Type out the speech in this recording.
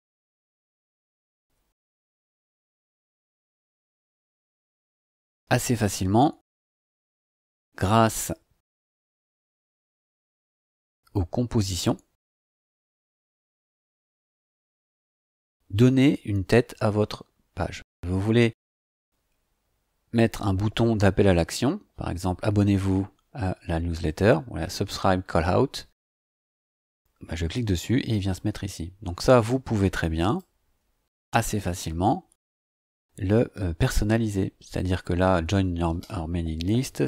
assez facilement grâce aux compositions, donnez une tête à votre page. Vous voulez mettre un bouton d'appel à l'action, par exemple abonnez-vous à la newsletter, voilà, subscribe call out, je clique dessus et il vient se mettre ici. Donc ça, vous pouvez très bien, assez facilement, le personnaliser. C'est-à-dire que là, join our mailing list,